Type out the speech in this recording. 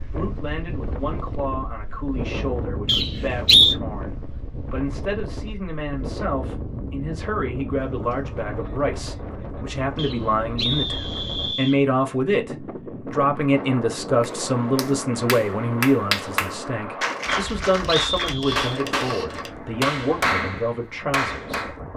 Roop landed with one claw on a coolie's shoulder, which was badly torn. But instead of seizing the man himself, in his hurry he grabbed a large bag of rice, which happened to be lying in the tent, and made off with it, dropping it in disgust some little distance away when he realized his mistake. This was done by someone who had darted forward, the young workman in velvet trousers.